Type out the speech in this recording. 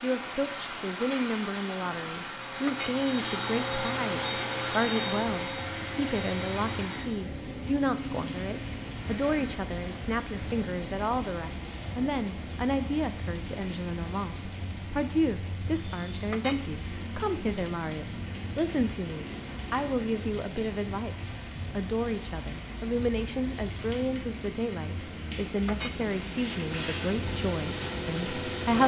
You have filched the winning number in the lottery. You have gained the great prize. Guard it well. Keep it under lock and key. Do not squander it. Adore each other and snap your fingers at all the rest. And then, an idea occurred to Angela Normand. Pardieu, this armchair is empty. Come hither, Marius. Listen to me. I will give you a bit of advice. Adore each other. Illumination as brilliant as the daylight is the necessary seasoning of a great joy. And I have